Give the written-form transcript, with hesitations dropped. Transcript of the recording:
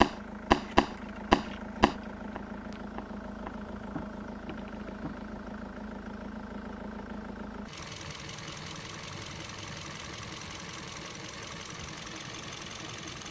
(no speech)